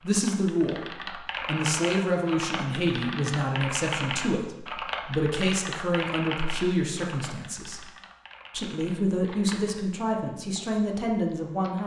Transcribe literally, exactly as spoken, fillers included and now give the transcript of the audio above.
This is the rule, and the slave revolution in Haiti was not an exception to it, but a case occurring under peculiar circumstances. Chiefly through the use of this contrivance, he strained the tendons of one hand.